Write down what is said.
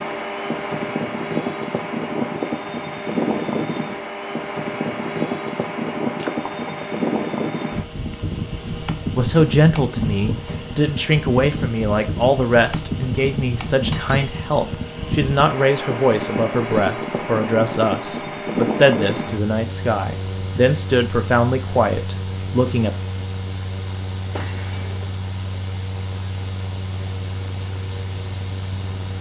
Was so gentle to me, didn't shrink away from me like all the rest, and gave me such kind help. She did not raise her voice above her breath or address us, but said this to the night sky, then stood profoundly quiet, looking up.